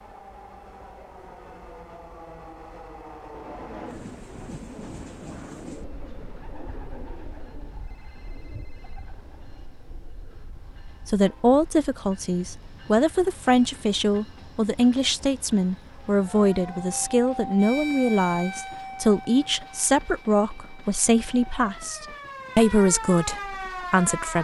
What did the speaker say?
So that all difficulties, whether for the French official or the English statesman, were avoided with a skill that no one realised till each separate rock was safely passed. "Paper is good," answered Fred.